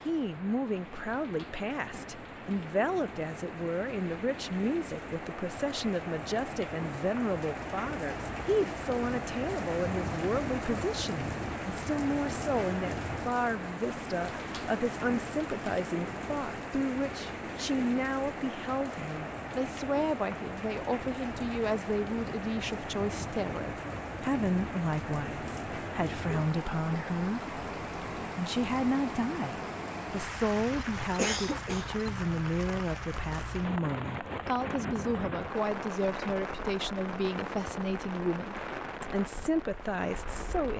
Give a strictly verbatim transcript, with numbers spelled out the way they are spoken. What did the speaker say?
he moving proudly past, enveloped as it were in the rich music with the procession of majestic and venerable fathers, he so unattainable in his worldly position, and still more so in that far vista of his unsympathizing thought through which she now beheld him. They swear by him, they offer him to you as they would a dish of choice terrors. Heaven, likewise, had frowned upon her, and she had not died. The soul beheld its features in the mirror of the passing moment. Countess Bezúkhova quite deserved her reputation of being a fascinating woman, and sympathized so